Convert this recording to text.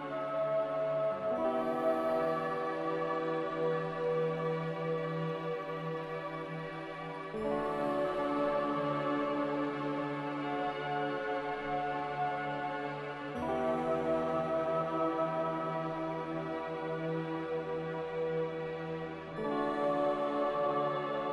(no speech)